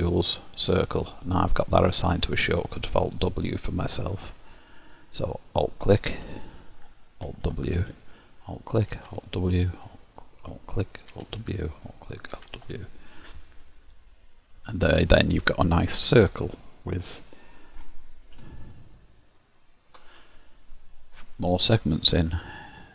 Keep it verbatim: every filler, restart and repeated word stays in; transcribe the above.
Jules circle. Now I've got that assigned to a shortcut of Alt W for myself. So Alt click, Alt W, Alt click, Alt W, Alt click, Alt W, Alt click, Alt W. And there, then you've got a nice circle with more segments in.